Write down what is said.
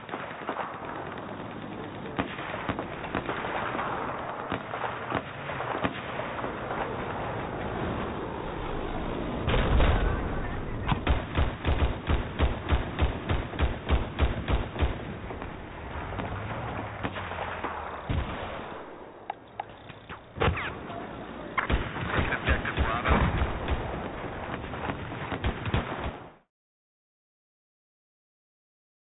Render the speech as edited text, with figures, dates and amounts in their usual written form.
(no speech)